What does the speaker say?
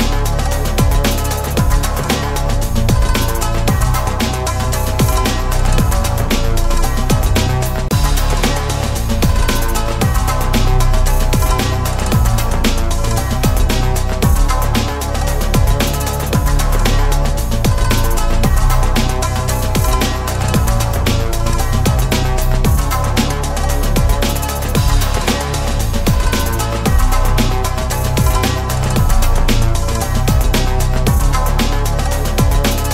(no speech)